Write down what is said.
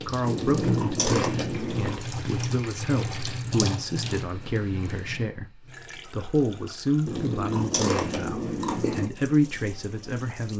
Carl broke it into 2, and, with Lilla's help, who insisted on carrying her share, the hole was soon at the bottom of the moon bow, and every trace of its ever having